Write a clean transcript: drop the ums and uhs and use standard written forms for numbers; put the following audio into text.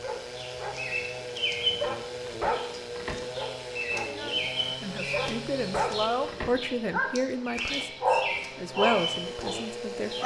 Stupid and slow torture them here in my presence, as well as in the presence of their friends.